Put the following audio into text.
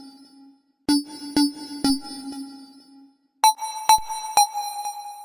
(no speech)